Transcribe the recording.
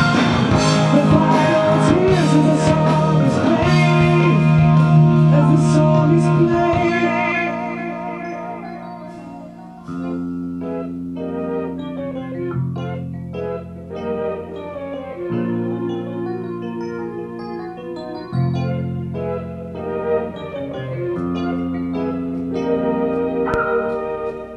(no speech)